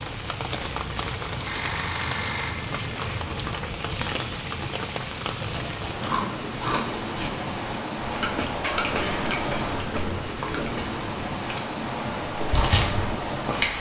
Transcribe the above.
(no speech)